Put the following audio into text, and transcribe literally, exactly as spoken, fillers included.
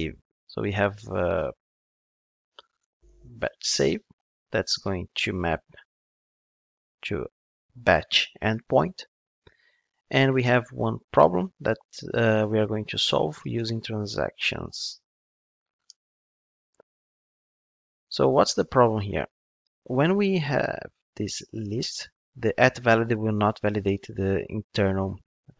So we have uh, batch save that's going to map to batch endpoint. And we have one problem that uh, we are going to solve using transactions. So what's the problem here? When we have this list, the at valid will not validate the internal